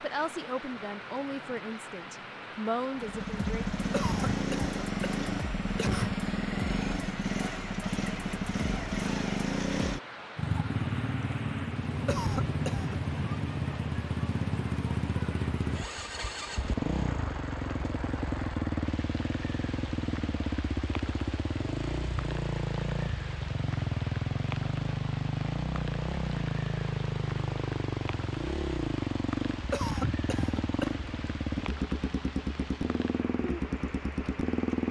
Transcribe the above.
But Elsie opened them only for an instant, moaned as if in great